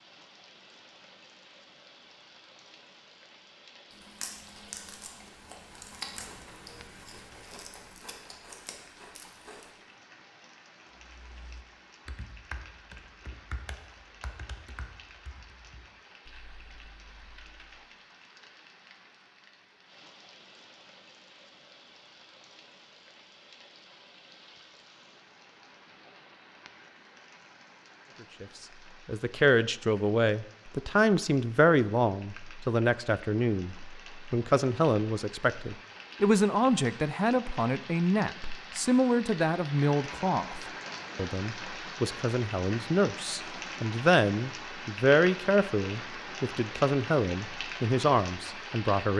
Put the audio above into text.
As the carriage drove away, the time seemed very long till the next afternoon, when Cousin Helen was expected. It was an object that had upon it a nap, similar to that of milled cloth. Then was Cousin Helen's nurse, and then, very carefully, lifted Cousin Helen in his arms and brought her in.